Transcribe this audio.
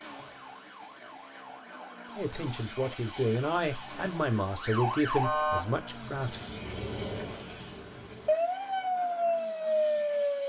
Pay attention to what he's doing, and I and my master will give him as much gratitude.